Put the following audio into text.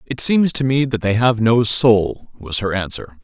"It seems to me that they have no soul," was her answer.